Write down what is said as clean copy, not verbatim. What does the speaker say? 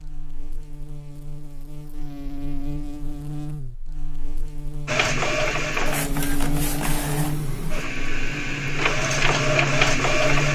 (no speech)